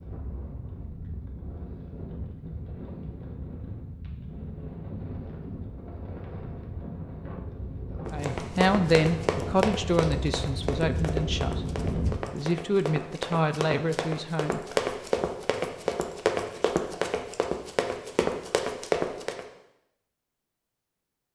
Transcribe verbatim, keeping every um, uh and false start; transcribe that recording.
Now and then, the cottage door in the distance was opened and shut, as if to admit the tired labourer to his home.